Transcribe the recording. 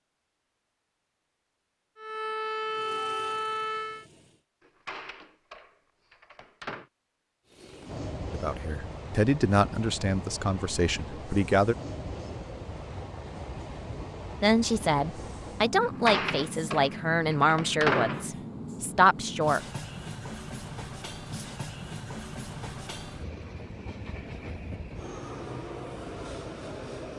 About here. Teddy did not understand this conversation, but he gathered. Then she said, I don't like faces like Hearn and Marm Sherwood's. Stopped short.